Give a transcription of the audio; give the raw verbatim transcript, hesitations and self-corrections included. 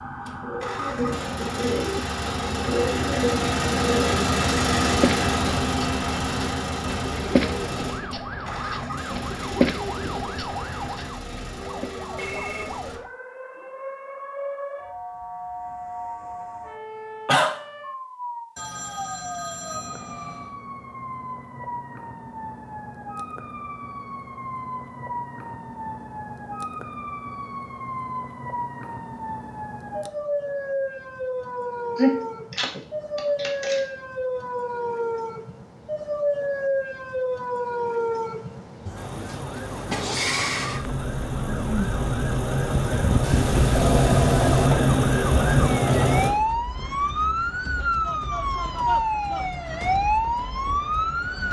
(no speech)